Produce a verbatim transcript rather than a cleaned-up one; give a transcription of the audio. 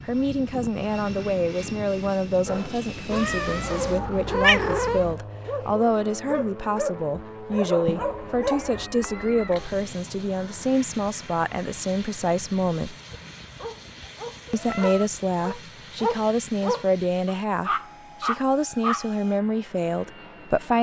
Her meeting Cousin Anne on the way was merely one of those unpleasant coincidences with which life is filled, although it is hardly possible, usually, for two such disagreeable persons to be on the same small spot at the same precise moment. That made us laugh. She called us names for a day and a half. She called us names till her memory failed, but finally